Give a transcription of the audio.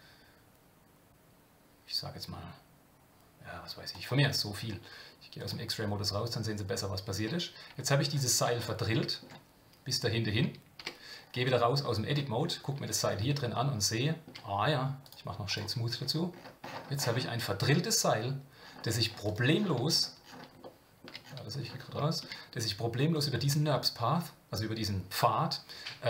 ich sage jetzt mal, ja, was weiß ich, von mir ist so viel. Ich gehe aus dem X-Ray-Modus raus, dann sehen Sie besser, was passiert ist. Jetzt habe ich dieses Seil verdrillt, bis da hinten hin. Gehe wieder raus aus dem Edit-Mode, gucke mir das Seil hier drin an und sehe, ah ja, ich mache noch Shade Smooth dazu. Jetzt habe ich ein verdrilltes Seil, das ich problemlos, ja, das sehe ich hier gerade raus, das ich problemlos über diesen NURBS Path, also über diesen Pfad,